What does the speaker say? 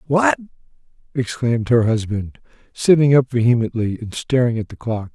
"What?" exclaimed her husband, sitting up vehemently and staring at the clock.